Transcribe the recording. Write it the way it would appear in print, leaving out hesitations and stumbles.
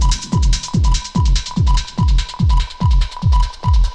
(no speech)